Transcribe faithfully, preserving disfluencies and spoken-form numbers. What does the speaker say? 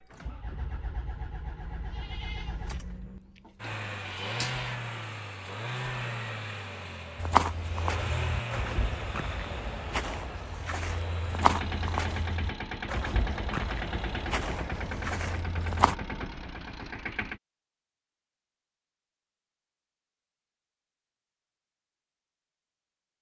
(no speech)